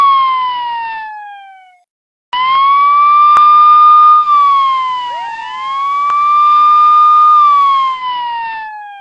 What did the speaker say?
(no speech)